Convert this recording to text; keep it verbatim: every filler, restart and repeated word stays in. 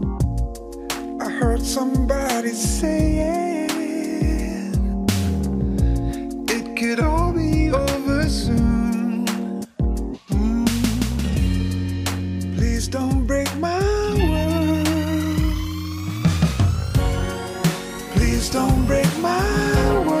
I heard somebody saying it could all be over soon. Mm. Please don't break my world. Please don't break my world.